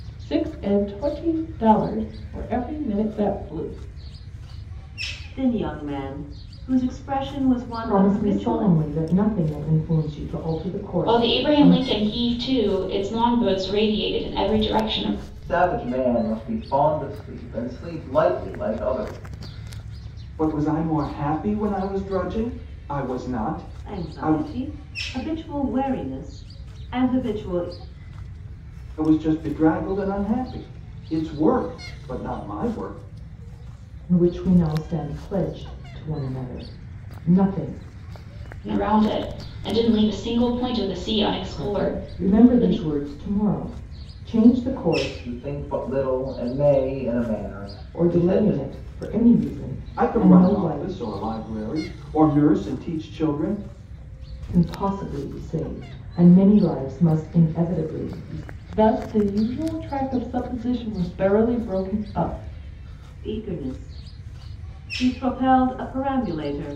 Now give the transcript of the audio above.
$620 for every minute that flew. Thin young man, whose expression was one Promise of me solemnly that nothing will influence you to alter the course. While the Abraham Lincoln heaved to, its longboats radiated in every direction. Savage man must be fond of sleep, and sleep lightly like others. But was I more happy when I was drudging? I was not. Anxiety, habitual wariness, and habitual... I was just bedraggled and unhappy. It's work, but not my work. In which we now stand pledged to one another. Nothing. Around it, and didn't leave a single point of the sea unexplored. Remember these words tomorrow. Change the course. You think but little, and may in a manner. Or delay in it, for any reason. I could run an office or a library, or nurse and teach children. Can possibly be saved, and many lives must inevitably be. Thus, the usual track of supposition was thoroughly broken up. Eagerness. He propelled a perambulator